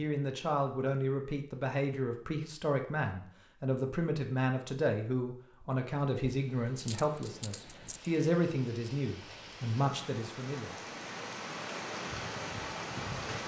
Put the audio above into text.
hearing the child would only repeat the behavior of prehistoric man and of the primitive man of today who, on account of his ignorance and helplessness, fears everything that is new and much that is familiar.